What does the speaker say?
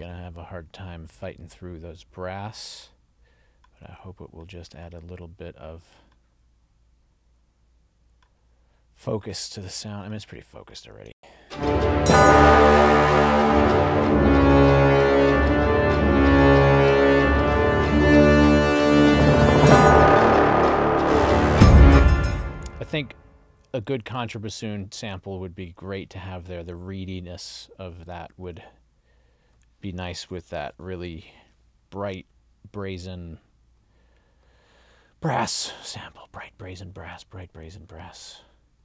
Gonna have a hard time fighting through those brass, but I hope it will just add a little bit of focus to the sound. I mean, it's pretty focused already. I think a good contrabassoon sample would be great to have there. The reediness of that would be nice with that really bright, brazen brass sample. Bright, brazen brass, bright, brazen brass.